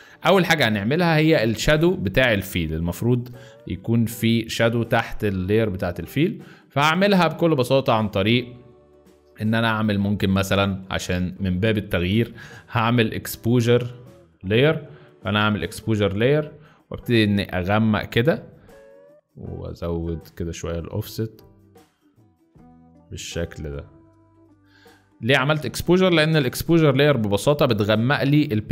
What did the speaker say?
اول حاجه هنعملها هي الشادو بتاع الفيل. المفروض يكون في شادو تحت اللير بتاعت الفيل، فهعملها بكل بساطه عن طريق ان انا اعمل ممكن مثلا عشان من باب التغيير هعمل اكسبوجر لاير. فانا هعمل اكسبوجر لاير وابتدي اني اغمق كده وازود كده شويه الاوفست بالشكل ده. ليه عملت اكسبوجر؟ لان الاكسبوجر لاير ببساطه بتغمق لي